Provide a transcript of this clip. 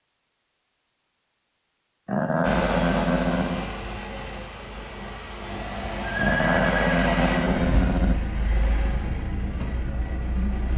(no speech)